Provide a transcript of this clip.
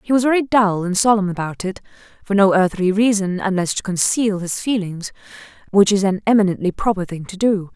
He was very dull and solemn about it, for no earthly reason unless to conceal his feelings, which is an eminently proper thing to do.